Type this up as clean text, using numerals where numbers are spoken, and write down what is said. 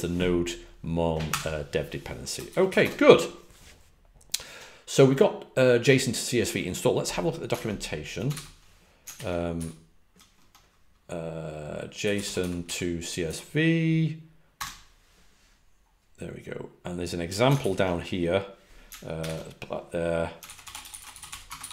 the node mom dev dependency. Okay, good. So we've got JSON to CSV installed. Let's have a look at the documentation. JSON to CSV. There we go. And there's an example down here. Let's put that there.